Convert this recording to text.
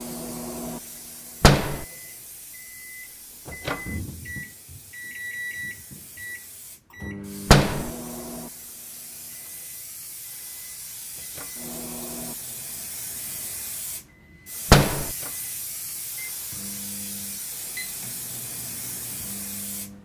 (no speech)